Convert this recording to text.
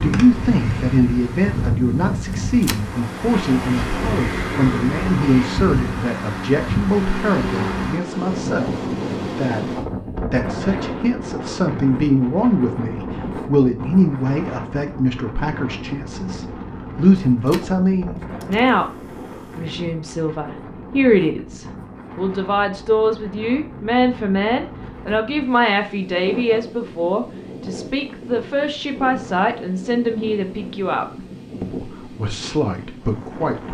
Do you think that in the event of your not succeeding in forcing an apology from the man who inserted that objectionable paragraph against myself, that such hints of something being wrong with me will in any way affect Mr. Packer's chances? Losing votes, I mean? Now, resumed Silver, here it is. We'll divide stores with you, man for man, and I'll give my Affy Davy, as before, to speak the first ship I sight and send him here to pick you up. Was slight, but quite